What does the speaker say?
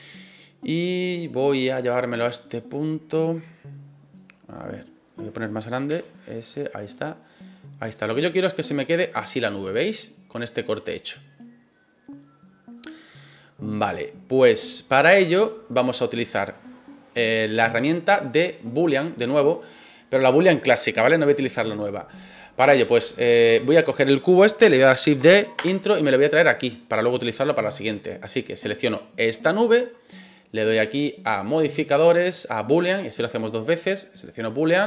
Y voy a llevármelo a este punto. A ver, voy a poner más grande. Ese, ahí está. Ahí está. Lo que yo quiero es que se me quede así la nube, ¿veis? Con este corte hecho. Vale, pues para ello vamos a utilizar la herramienta de Boolean, de nuevo, pero la Boolean clásica, ¿vale? No voy a utilizar la nueva. Para ello, pues voy a coger el cubo este, le voy a dar Shift D, intro, y me lo voy a traer aquí, para luego utilizarlo para la siguiente. Así que selecciono esta nube, le doy aquí a modificadores, a Boolean, y así lo hacemos 2 veces, selecciono Boolean,